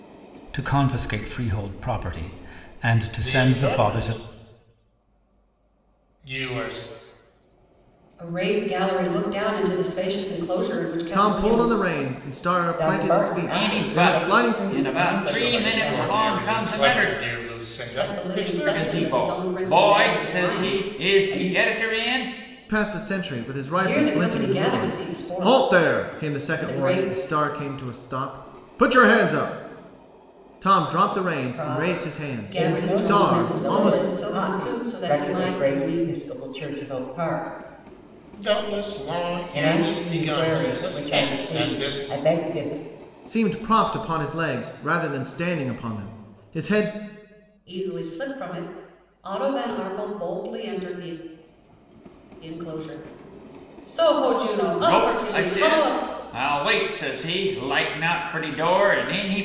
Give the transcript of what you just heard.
to confiscate freehold property, and to send the fathers of viewers. A raised gallery looked down into the spacious enclosure in which Tom pulled on the reins, and Star planted his feet. In about 3 minutes, along comes another gazebo. Boy, says he, is the editor in? Past the sentry with his rifle glinting in the moon. Halt there! Came the second warning, and Star came to a stop. Put your hands up! Tom dropped the reins and raised his hands. Star, almost rector Bracey Episcopal Church of Oak Park. Doubtless long and just begun to suspect that this I beg to give seemed propped upon his legs rather than standing upon them. His head easily slipped from it. Otto Van Arkel boldly entered the enclosure. So, Ho Juno, up for you. I'll wait, says he, lighting out for the door, and then he